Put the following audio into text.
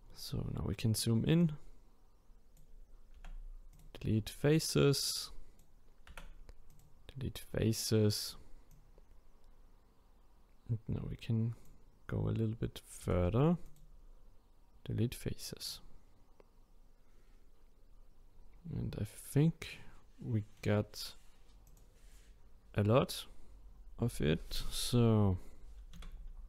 So now we can zoom in, delete faces, and now we can go a little bit further, delete faces. And I think we got a lot of it. So